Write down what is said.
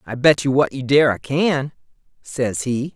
"I bet you what you dare I can," says he.